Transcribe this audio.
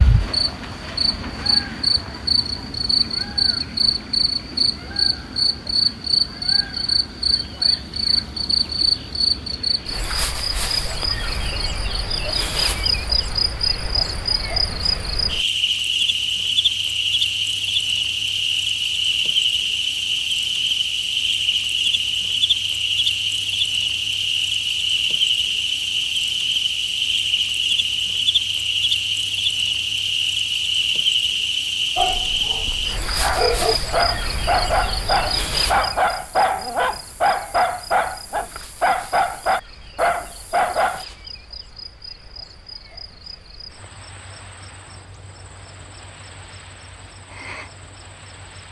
(no speech)